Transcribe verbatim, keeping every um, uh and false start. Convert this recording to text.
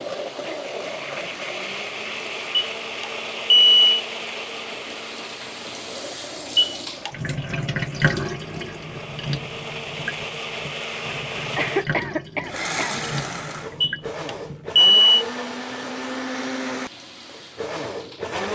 (no speech)